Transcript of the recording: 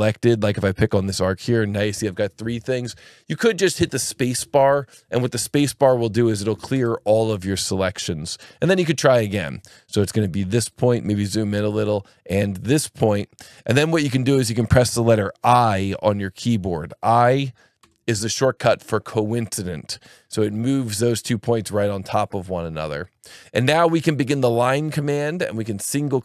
selected. Like if I pick on this arc here, nice, see I've got 3 things. You could just hit the space bar, and what the space bar will do is it'll clear all of your selections. And then you could try again. So it's going to be this point, maybe zoom in a little, and this point. And then what you can do is you can press the letter I on your keyboard. I is the shortcut for coincident. So it moves those 2 points right on top of one another. And now we can begin the line command, and we can single